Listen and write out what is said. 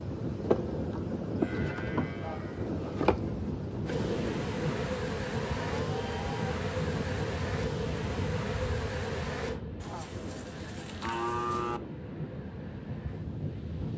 (no speech)